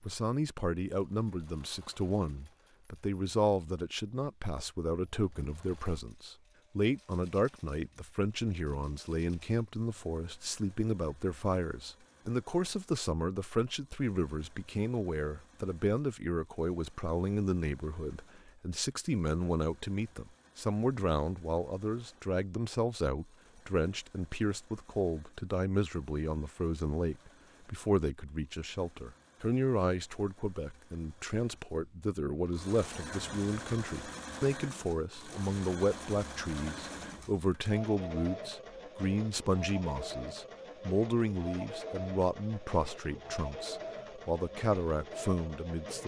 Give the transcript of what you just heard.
Wasani's party outnumbered them 6-1, but they resolved that it should not pass without a token of their presence. Late on a dark night, the French and Hurons lay encamped in the forest, sleeping about their fires. In the course of the summer, the French at Three Rivers became aware that a band of Iroquois was prowling in the neighborhood, and 60 men went out to meet them. Some were drowned, while others dragged themselves out, drenched and pierced with cold, to die miserably on the frozen lake, before they could reach a shelter. Turn your eyes toward Quebec, and transport thither what is left of this ruined country. Naked forest, among the wet black trees, over tangled roots, green spongy mosses, mouldering leaves, and rotten prostrate trunks, while the cataract foamed amidst the